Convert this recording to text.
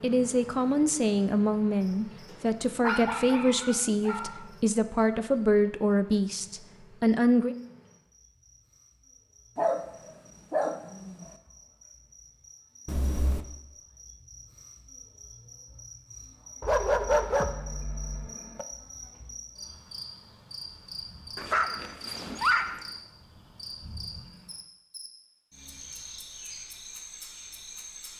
It is a common saying among men that to forget favors received is the part of a bird or a beast. An ungrateful